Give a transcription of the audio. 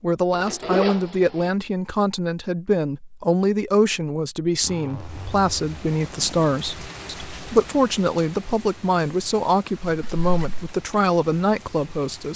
Where the last island of the Atlantean continent had been, only the ocean was to be seen, placid beneath the stars. But fortunately, the public mind was so occupied at the moment with the trial of a nightclub hostess